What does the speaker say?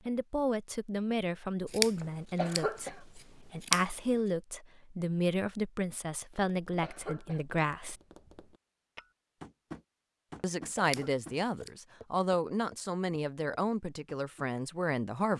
And the poet took the mirror from the old man and looked. And as he looked, the mirror of the princess fell neglected in the grass. As excited as the others, although not so many of their own particular friends were in the harvest.